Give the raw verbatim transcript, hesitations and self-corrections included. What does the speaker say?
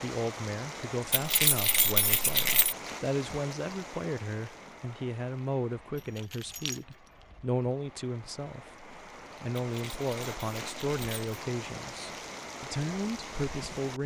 the old mare could go fast enough when required. That is, when Zed required her, and he had a mode of quickening her speed, known only to himself, and only employed upon extraordinary occasions. Determined, purposeful